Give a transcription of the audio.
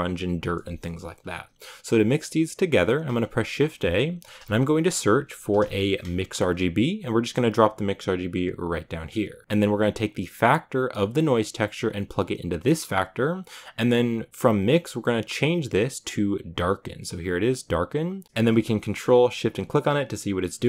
sponge and dirt and things like that. So to mix these together, I'm going to press Shift A, and I'm going to search for a mix RGB, and we're just going to drop the mix RGB right down here. And then we're going to take the factor of the noise texture and plug it into this factor. And then from mix, we're going to change this to darken. So here it is, darken. And then we can Control, Shift, and click on it to see what it's doing.